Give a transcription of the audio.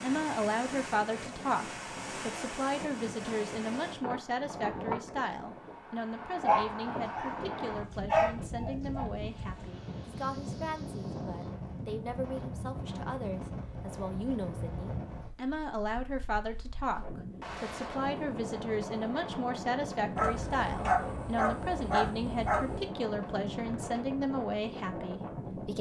Emma allowed her father to talk, but supplied her visitors in a much more satisfactory style, and on the present evening had particular pleasure in sending them away happy. He's got his fancies, but they've never made him selfish to others, as well you know, Sydney. Emma allowed her father to talk, but supplied her visitors in a much more satisfactory style, and on the present evening had particular pleasure in sending them away happy.